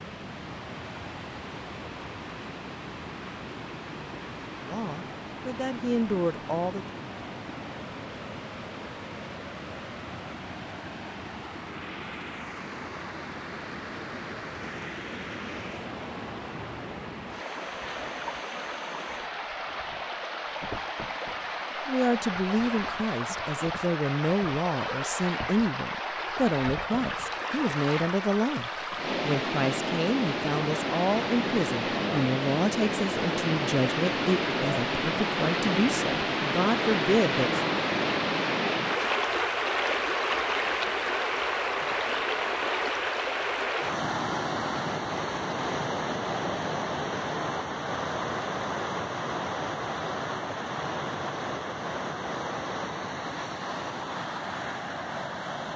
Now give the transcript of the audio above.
Law, but that he endured all the we are to believe in Christ as if there were no law or sin anywhere, but only Christ. He was made under the law. When Christ came, he found us all in prison. When the law takes us into judgment, it has a perfect right to do so. God forbid that.